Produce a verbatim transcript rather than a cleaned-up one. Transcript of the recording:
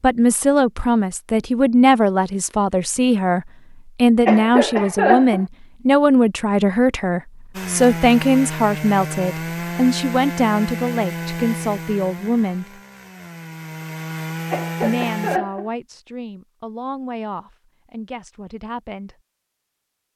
but Masilo promised that he would never let his father see her, and that now she was a woman, no one would try to hurt her. So Thakin's heart melted, and she went down to the lake to consult the old woman. The man saw a white stream a long way off and guessed what had happened.